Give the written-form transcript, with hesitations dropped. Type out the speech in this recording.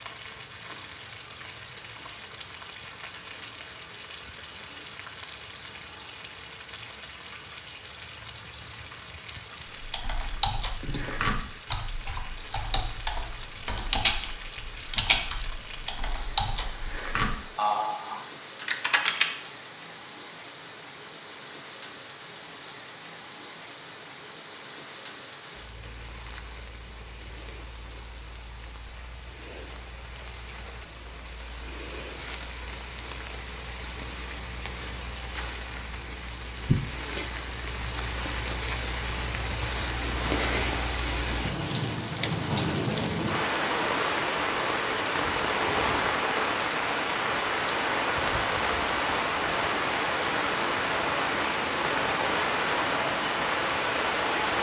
(no speech)